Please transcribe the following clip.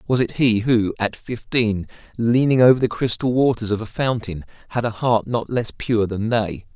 Was it he who, at 15, leaning over the crystal waters of a fountain, had a heart not less pure than they?